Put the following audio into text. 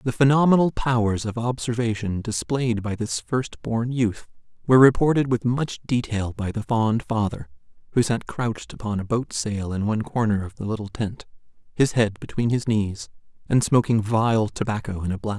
The phenomenal powers of observation displayed by this firstborn youth were reported with much detail by the fond father, who sat crouched upon a boat sail in one corner of the little tent, his head between his knees, and smoking vile tobacco in a black